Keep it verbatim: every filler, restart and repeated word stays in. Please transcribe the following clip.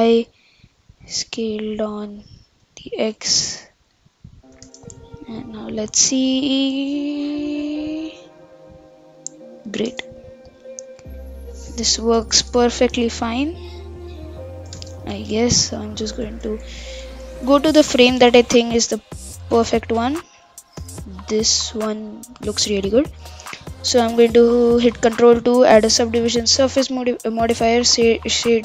I scaled on the X, and now let's see. Great, this works perfectly fine. I guess I'm just going to go to the frame that I think is the perfect one. This one looks really good. So I'm going to hit control to add a subdivision surface modi modifier, say shade